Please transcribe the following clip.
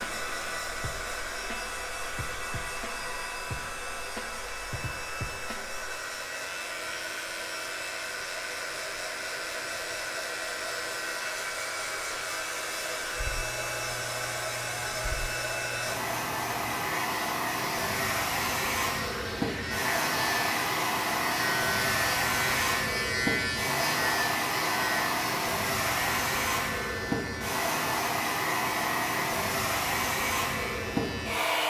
(no speech)